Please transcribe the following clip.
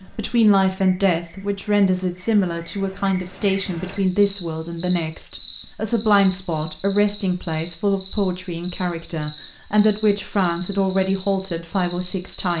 between life and death, which renders it similar to a kind of station between this world and the next, a sublime spot, a resting place full of poetry and character, and at which France had already halted 5 or 6 times.